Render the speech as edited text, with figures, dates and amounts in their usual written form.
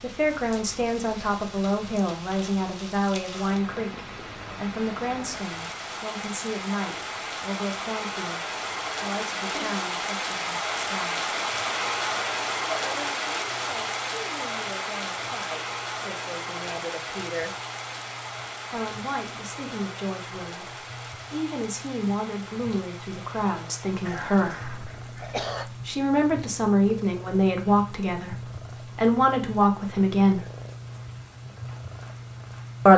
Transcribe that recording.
The fairground stands on top of a low hill rising out of the valley of Wine Creek, and from the grandstand one can see at night, over a cornfield, the lights of the town reflected against the sky. Cicely demanded of Peter. Helen White was thinking of George Willard, even as he wandered gloomily through the crowds thinking of her. She remembered the summer evening when they had walked together, and wanted to walk with him again.